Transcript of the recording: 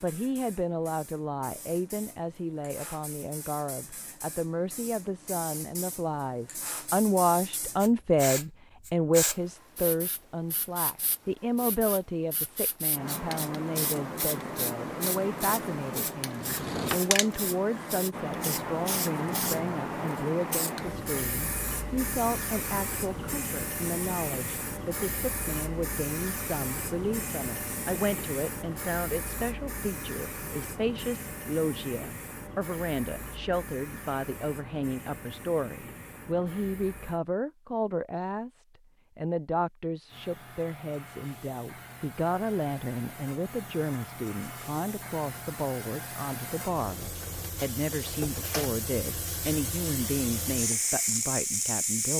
But he had been allowed to lie, even as he lay upon the angareb, at the mercy of the sun and the flies, unwashed, unfed, and with his thirst unslaked. The immobility of the sick man upon the native's bedspread in a way fascinated him, and when towards sunset the strong wind sprang up and blew against the stream, he felt an actual comfort in the knowledge that the sick man would gain some relief from it. I went to it and found its special feature a spacious loggia, or veranda, sheltered by the overhanging upper story. "Will he recover?" Calder asked, and the doctors shook their heads in doubt. He got a lantern and with a journal student climbed across the bulwark onto the bar. Had never seen before this any human beings made of button-biting Captain Gilbert.